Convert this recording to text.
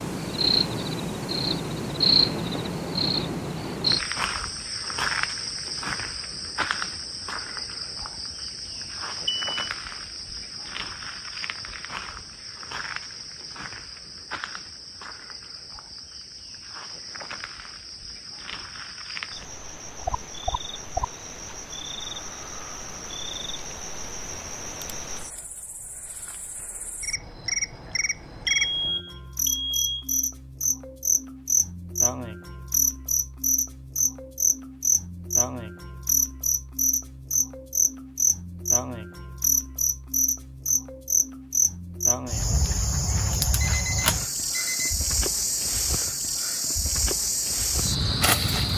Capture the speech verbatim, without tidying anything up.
Darling. Darling. Darling. Darling.